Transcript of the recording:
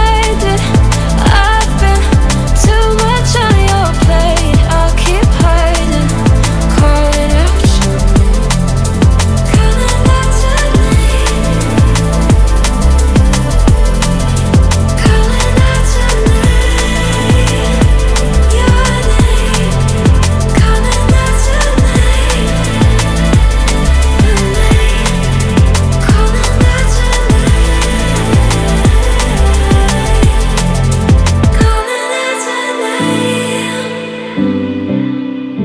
(no speech)